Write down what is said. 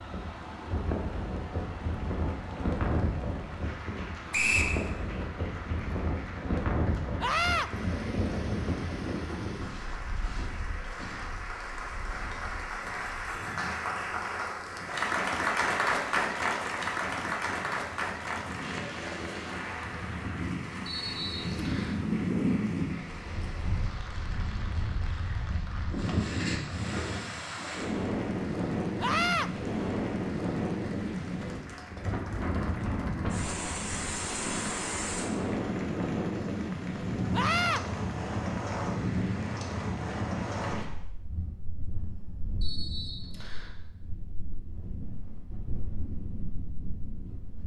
(no speech)